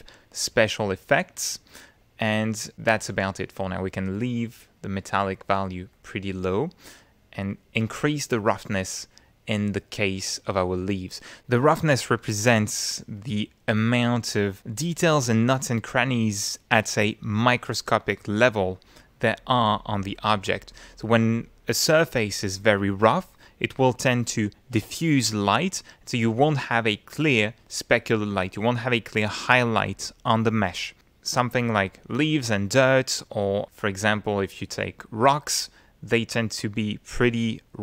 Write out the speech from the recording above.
special effects, and that's about it for now. We can leave the metallic value pretty low and increase the roughness in the case of our leaves. The roughness represents the amount of details and nuts and crannies at a microscopic level there are on the object. So when a surface is very rough, it will tend to diffuse light, so you won't have a clear specular light, you won't have a clear highlight on the mesh. Something like leaves and dirt, or for example if you take rocks, they tend to be pretty